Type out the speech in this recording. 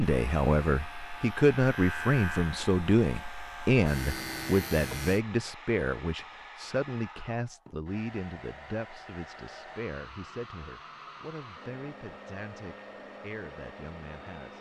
day, however, he could not refrain from so doing, and with that vague despair which suddenly cast the lead into the depths of its despair, he said to her, "What a very pedantic air that young man has.